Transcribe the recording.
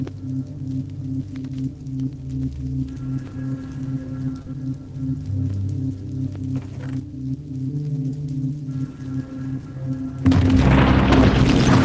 (no speech)